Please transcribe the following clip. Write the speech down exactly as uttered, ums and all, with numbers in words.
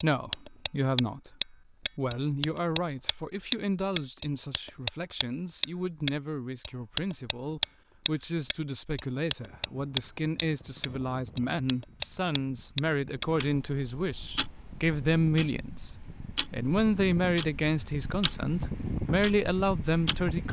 No, you have not. Well, you are right, for if you indulged in such reflections, you would never risk your principle, which is to the speculator what the skin is to civilized men. Sons married according to his wish, gave them millions, and when they married against his consent, merely allowed them thirty